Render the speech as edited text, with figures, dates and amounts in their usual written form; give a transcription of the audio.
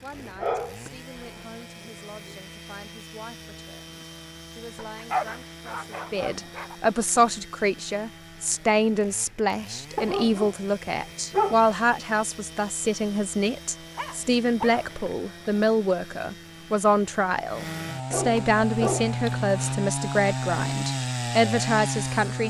One night, Stephen went home to his lodging to find his wife returned. She was lying drunk across his bed, a besotted creature, stained and splashed, and evil to look at. While Harthouse was thus setting his net, Stephen Blackpool, the mill worker, was on trial. Stay Bounderby sent her clothes to Mr. Gradgrind, advertised his country